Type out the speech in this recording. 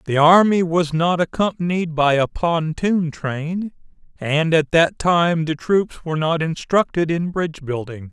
The army was not accompanied by a pontoon train, and at that time the troops were not instructed in bridge building.